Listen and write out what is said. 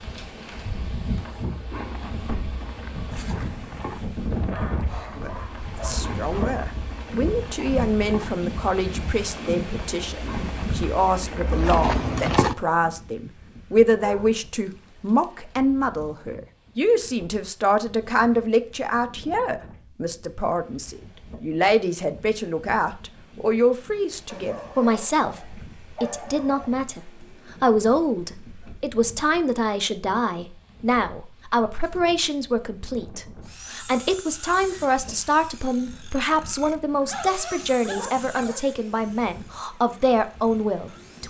Stronger. When the two young men from the college pressed their petition, she asked with a laugh that surprised them whether they wished to mock and muddle her. "You seem to have started a kind of lecture out here," Mr. Pardon said. "You ladies had better look out, or you'll freeze together." For myself, it did not matter. I was old. It was time that I should die. Now, our preparations were complete, and it was time for us to start upon perhaps one of the most desperate journeys ever undertaken by men of their own will.